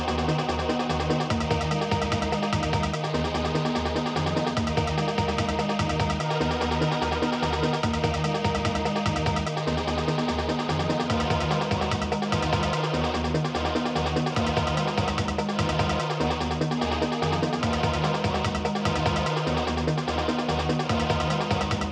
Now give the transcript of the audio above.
(no speech)